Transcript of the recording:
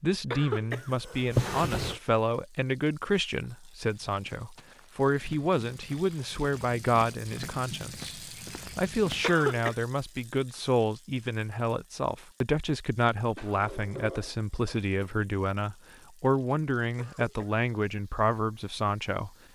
"This demon must be an honest fellow and a good Christian," said Sancho, "for if he wasn't, he wouldn't swear by God and his conscience. I feel sure now there must be good souls even in hell itself." The Duchess could not help laughing at the simplicity of her duenna, or wondering at the language and proverbs of Sancho,